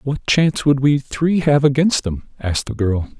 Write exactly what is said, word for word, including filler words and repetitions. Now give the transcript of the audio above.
"What chance would we three have against them?" asked the girl.